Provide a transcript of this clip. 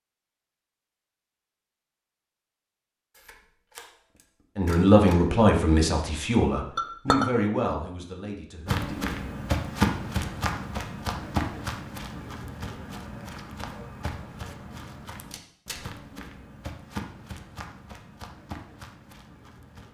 tender and loving reply from Miss Altifiorla knew very well who was the lady to whom he did.